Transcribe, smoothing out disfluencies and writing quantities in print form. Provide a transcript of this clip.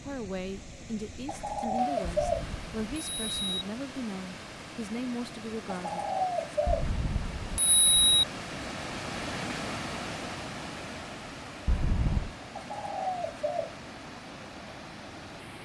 far away, in the east and in the west, where his person would never be known, his name was to be regarded.